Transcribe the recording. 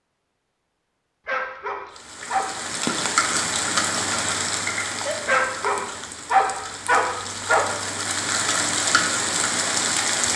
(no speech)